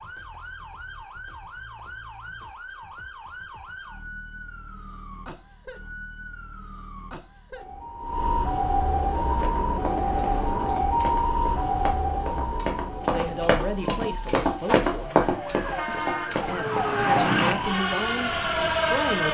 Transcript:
I had already placed a little boat for him. And, catching her up in his arms, he sprang with